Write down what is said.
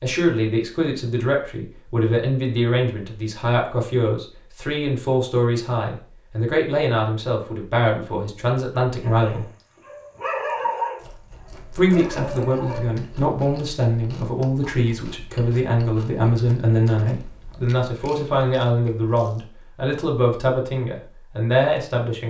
Assuredly the exquisites of the Directory would have envied the arrangement of these Hayat coiffures 3 and 4 stories high, and the great Leonard himself would have bowed before his transatlantic rival. 3 weeks after the work was begun, not one was standing of all the trees which had covered the angle of the Amazon and the Nanay, than that of fortifying the island of the Ronde a little above Tabatinga, and there establishing